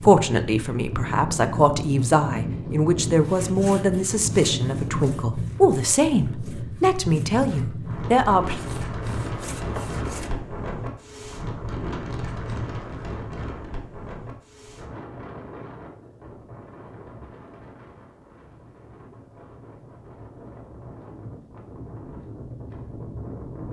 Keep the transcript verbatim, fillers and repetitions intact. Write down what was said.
Fortunately for me, perhaps, I caught Eve's eye, in which there was more than the suspicion of a twinkle. All the same, let me tell you, there are...